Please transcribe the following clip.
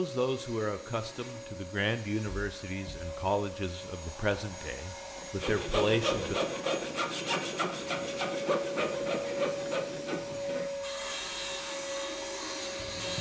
Those who are accustomed to the grand universities and colleges of the present day, with their palatial